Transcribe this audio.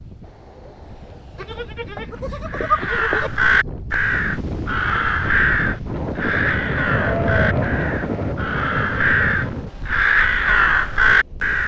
(no speech)